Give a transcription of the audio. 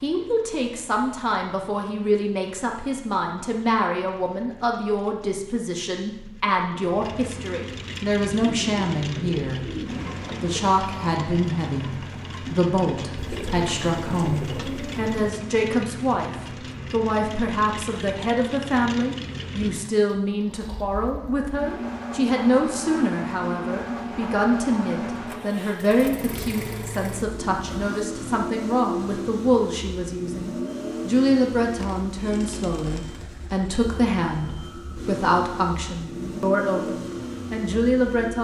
He will take some time before he really makes up his mind to marry a woman of your disposition and your history. There was no shamming here. The shock had been heavy. The bolt had struck home. And as Jacob's wife, the wife perhaps of the head of the family, you still mean to quarrel with her? She had no sooner, however, begun to knit than her very acute sense of touch noticed something wrong with the wool she was using. Julie Le Breton turned slowly and took the hand without unction. Door opened, and Julie Le Breton